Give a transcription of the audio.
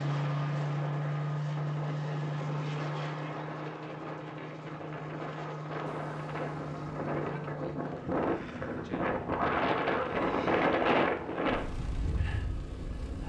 (no speech)